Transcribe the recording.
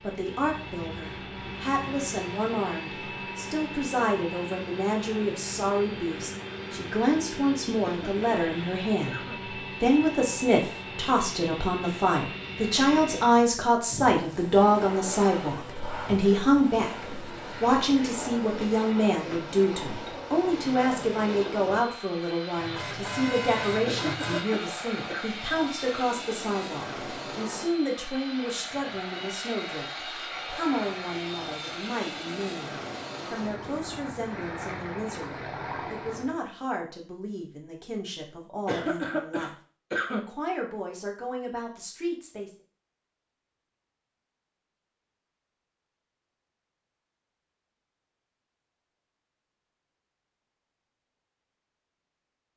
But the Ark Builder, hatless and one-armed, still presided over a menagerie of sorry beasts. She glanced once more at the letter in her hand, then with a sniff tossed it upon the fire. The child's eyes caught sight of the dog on the sidewalk, and he hung back, watching to see what the young man would do to it. "Only to ask if I may go out for a little while to see the decorations and hear the singing." He pounced across the sidewalk, and soon the twain were struggling in the snowdrift, pummeling one another with might and main. From their close resemblance in their misery, it was not hard to believe in the kinship of all animal life. "And choir boys are going about the streets, they say."